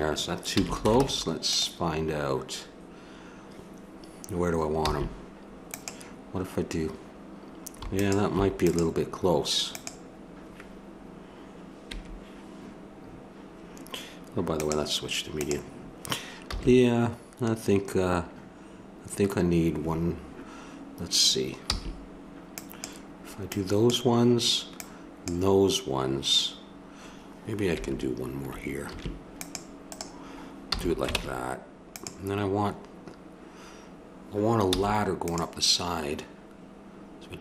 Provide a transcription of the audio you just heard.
It's not too close. Let's find out. Where do I want them? What if I do? Yeah, that might be a little bit close. Oh, by the way, let's switch to medium. Yeah, I think I need one. Let's see. If I do those ones and those ones, maybe I can do one more here. Do it like that. And then I want a ladder going up the side.